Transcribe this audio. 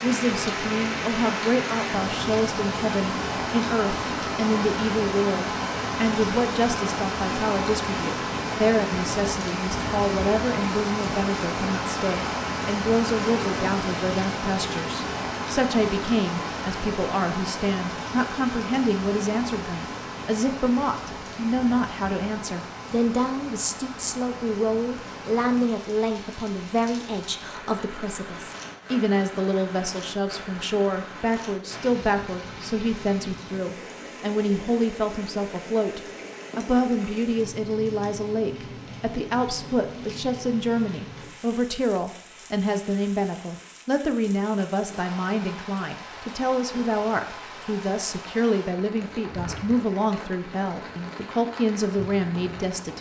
Wisdom supreme, oh how great art thou showest in heaven, in earth, and in the evil world, and with what justice doth thy power distribute! There of necessity must fall whatever in bosom of Venator cannot stay, and grows a river down to verdant pastures. Such I became, as people are who stand, not comprehending what is answered them, as if bemocked, and know not how to answer. Then down the steep slope we rolled, landing at length upon the very edge of the precipice. Even as the little vessel shoves from shore, backward, still backward, so he thence withdrew. And when he wholly felt himself afloat, above in beauteous Italy lies a lake, at the Alps' foot that shuts in Germany, over Tyrol, and has the name Benefill. Let the renown of us thy mind incline, to tell us who thou art, who thus securely thy living feet dost move along through hell, and the Colchians of the Ram made destitute.